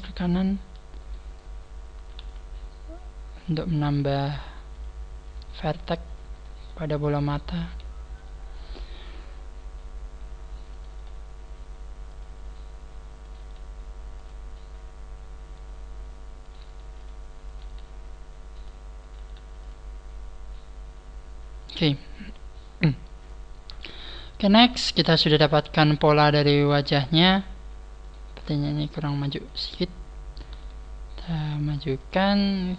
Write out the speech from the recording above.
ke kanan untuk menambah vertex pada bola mata. Oke, next kita sudah dapatkan pola dari wajahnya. Sepertinya ini kurang maju sedikit. Kita majukan